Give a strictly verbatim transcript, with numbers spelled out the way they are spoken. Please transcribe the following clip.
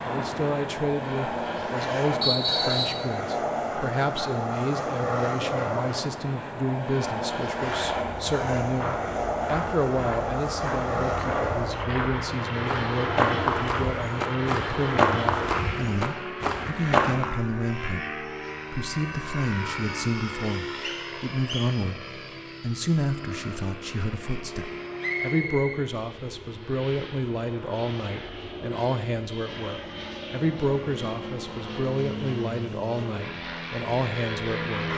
But still I traded with, was always glad to furnish goods, perhaps in amazed admiration of my system of doing business, which was certainly new. After a while Edison got a bookkeeper whose vagrancies made him work like if he built on the earlier primitive model. Helen, looking again upon the rampart, perceived the flame she had seen before. It moved onward, and soon after she thought she heard a footstep. Every broker's office was brilliantly lighted all night, and all hands were at work. Every broker's office was brilliantly lighted all night, and all hands were at work.